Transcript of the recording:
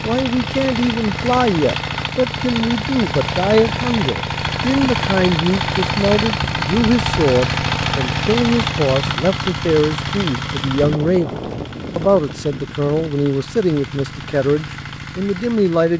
Why, we can't even fly yet. What can we do but die of hunger?" Then the kind youth dismounted, drew his sword, and killing his horse, left it there as food for the young raven. "About it," said the colonel, when he was sitting with Mr. Ketteredge in the dimly lighted